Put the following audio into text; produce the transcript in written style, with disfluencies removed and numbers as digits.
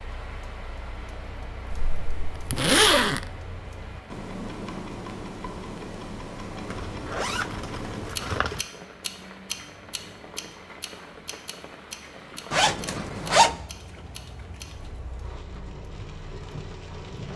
(no speech)